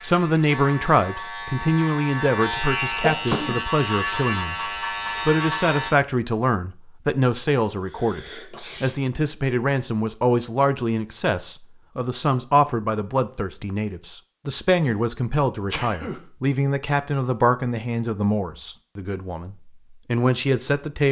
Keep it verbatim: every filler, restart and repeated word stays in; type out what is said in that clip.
Some of the neighboring tribes continually endeavored to purchase captives for the pleasure of killing them, but it is satisfactory to learn that no sales are recorded, as the anticipated ransom was always largely in excess of the sums offered by the bloodthirsty natives. The Spaniard was compelled to retire, leaving the captain of the bark in the hands of the Moors, the good woman, and when she had set the table